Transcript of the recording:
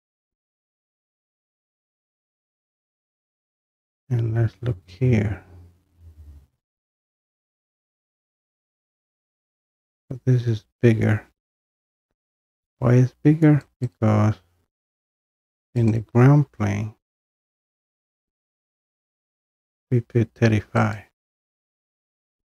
And let's look here. So this is bigger. Why is bigger? Because in the ground plane we put 35.